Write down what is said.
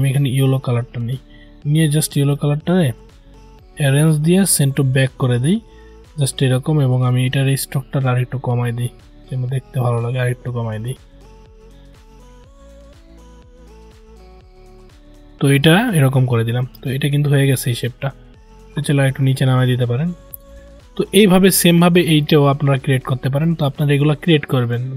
আমি এখানে ইয়েলো কালারটা নিয়ে জাস্ট ইয়েলো কালারটারে অ্যারেঞ্জ দিয়ে সেন্ড টু ব্যাক করে দিই জাস্ট এরকম, এবং আমি এটার স্ট্রোকটা আরেকটু কমাই দিই যেন দেখতে ভালো লাগে, আরেকটু কমাই দিই। তো এটা এরকম করে দিলাম। তো এটা কিন্তু হয়ে গেছে এই শেপটা। তো চলো একটু নিচে নামাই দিতে পারেন। তো এইভাবে সেমভাবে এইটাও আপনারা ক্রিয়েট করতে পারেন। তো আপনারা এগুলো ক্রিয়েট করবেন।